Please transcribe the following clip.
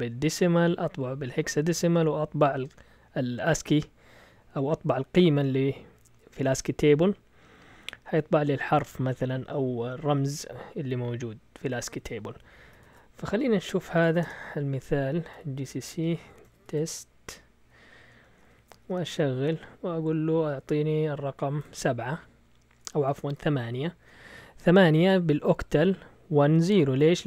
بالديسيمال، أطبع بالهكساديسيمال، وأطبع الاسكي أو أطبع القيمة اللي في الاسكي تيبل، هيطبع لي الحرف مثلا أو الرمز اللي موجود في الاسكي تيبل. فخلينا نشوف هذا المثال GCC تيست، وأشغل وأقول له أعطيني الرقم 7 أو عفوا 8 بالأوكتل 10. ليش؟